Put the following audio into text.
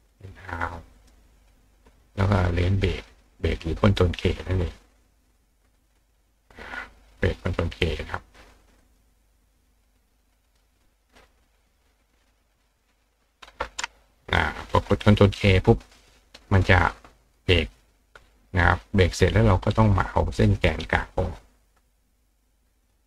เลนอาร์แล้วก็เลนเบรกหรือคอนโทรลเคนั่นเองเบรกคอนโทรลเคครับพอกดคอนโทรลเคปุ๊บมันจะเบรกนะครับเบรกเสร็จแล้วเราก็ต้องมาเอาเส้นแกนกลางออก